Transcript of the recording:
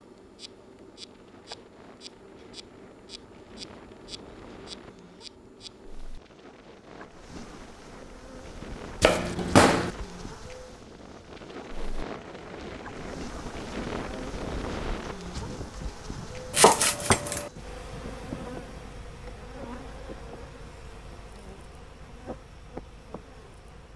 (no speech)